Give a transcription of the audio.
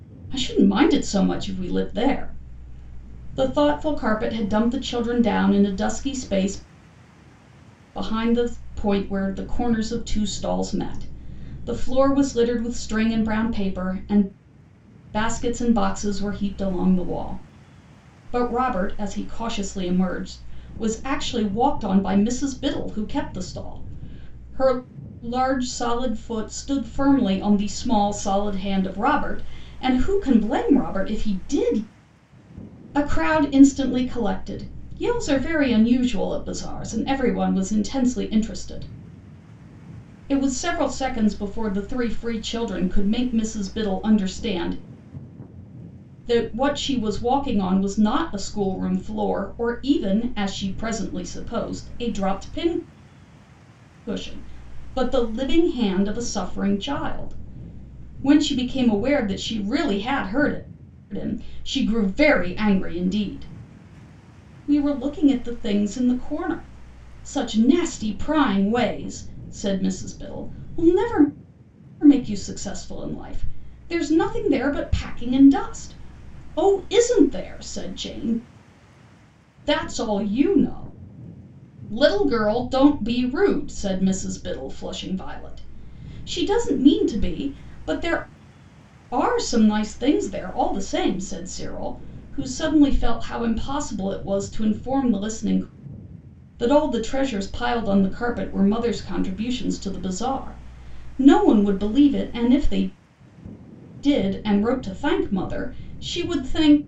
I shouldn't mind it so much if we lived there." The thoughtful carpet had dumped the children down in a dusky space behind the point where the corners of 2 stalls met. The floor was littered with string and brown paper, and baskets and boxes were heaped along the wall. But Robert, as he cautiously emerged, was actually walked on by Mrs. Biddle, who kept the stall. Her large solid foot stood firmly on the small solid hand of Robert, and who can blame Robert if he did? A crowd instantly collected. Yells are very unusual at bazaars, and everyone was intensely interested. It was several seconds before the 3 free children could make Mrs. Biddle understand that what she was walking on was not a schoolroom floor, or even, as she presently supposed, a dropped pin cushion, but the living hand of a suffering child. When she became aware that she really had hurt him, she grew very angry indeed. "We were looking at the things in the corner. Such nasty, prying ways," said Mrs. Biddle, "will never make you successful in life. There's nothing there but packing and dust." "Oh, isn't there?" said Jane. "That's all you know." "Little girl, don't be rude," said Mrs. Biddle, flushing violet. "She doesn't mean to be, but there are some nice things there all the same," said Cyril, who suddenly felt how impossible it was to inform the listening that all the treasures piled on the carpet were Mother's contributions to the bazaar. No one would believe it, and if they did and wrote to thank Mother, she would think